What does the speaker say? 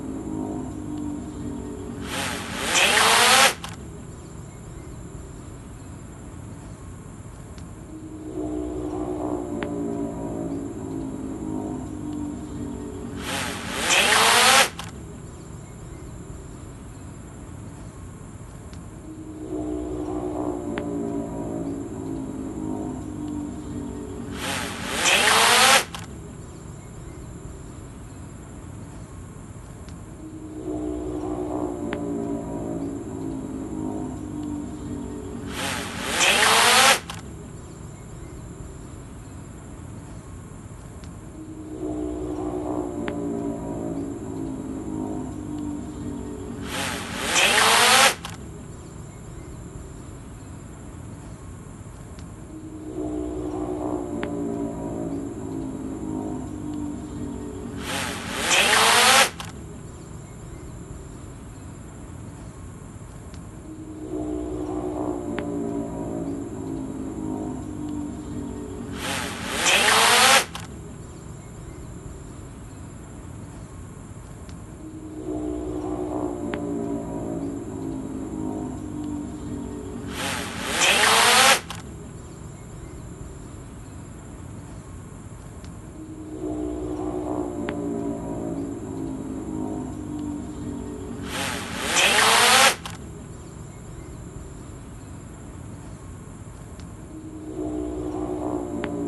(no speech)